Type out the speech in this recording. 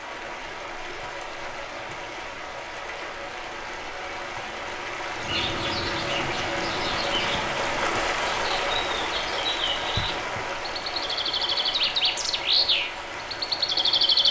(no speech)